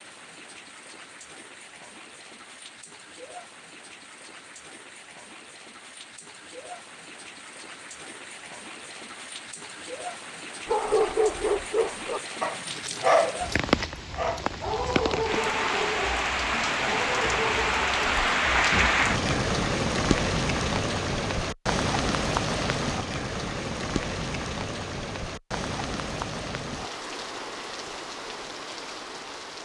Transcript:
(no speech)